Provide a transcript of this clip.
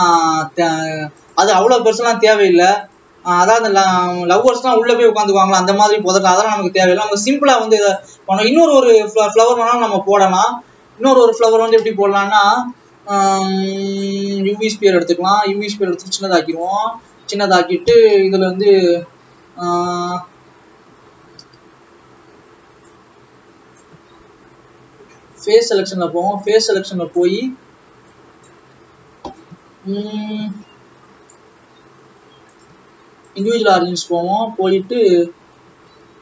அது அவ்வளோ பெருசெல்லாம் தேவையில்லை. அதாவது லவ்வர்ஸ்லாம் உள்ளே போய் உட்காந்துக்குவாங்களா அந்த மாதிரி புதக்கலாம், அதெல்லாம் நமக்கு தேவையில்லை. நம்ம சிம்பிளாக வந்து இதை பண்ணோம். இன்னொரு ஃப்ளவர் வேணாலும் நம்ம போடலாம். இன்னொரு ஃப்ளவர் வந்து எப்படி போடலாம்னா யூவி ஸ்பியர் எடுத்துக்கலாம். யூவி ஸ்பியர் எடுத்து சின்னதாக்கிடுவோம். சின்னதாக்கிட்டு இதில் வந்து ஃபேஸ் செலெக்ஷனில் போவோம். ஃபேஸ் செலெக்ஷனில் போய் இண்டிவிஜுவல் ஆர்ஜின்ஸ் போவோம். போயிட்டு